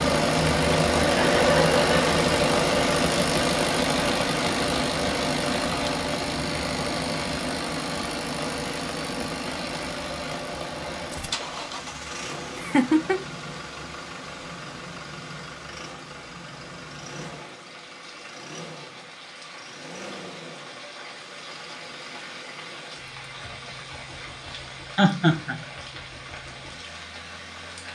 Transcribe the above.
(no speech)